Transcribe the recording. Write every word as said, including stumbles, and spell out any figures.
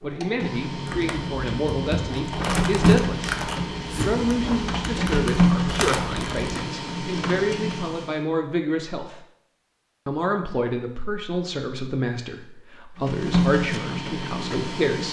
But humanity, created for an immortal destiny, is deathless. The revolutions which disturb it are purifying phases, invariably followed by more vigorous health. Some are employed in the personal service of the master. Others are charged with household cares.